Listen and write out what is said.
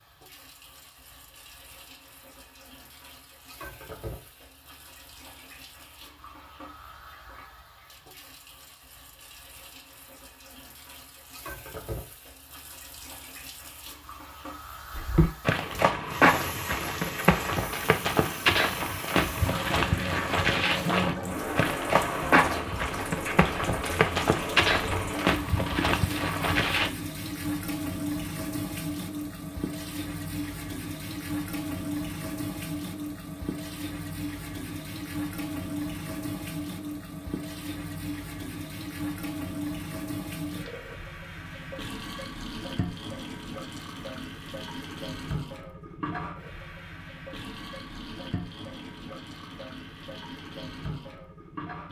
(no speech)